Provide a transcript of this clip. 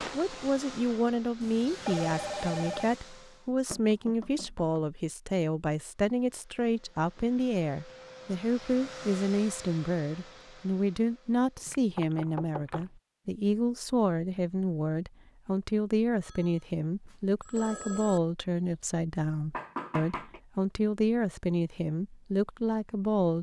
"What was it you wanted of me?" he asked Tommy Cat, who was making a fishbowl of his tail by standing it straight up in the air. "The hoopoe is an eastern bird, and we do not see him in America." The eagle soared heavenward until the earth beneath him looked like a ball turned upside down. Until the earth beneath him looked like a ball